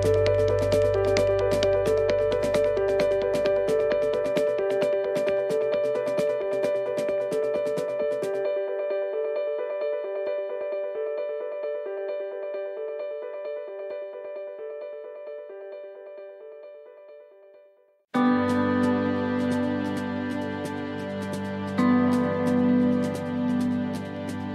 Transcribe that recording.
(no speech)